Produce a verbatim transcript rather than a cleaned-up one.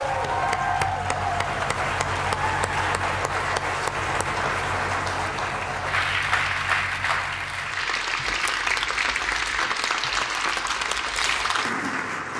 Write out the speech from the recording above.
(no speech)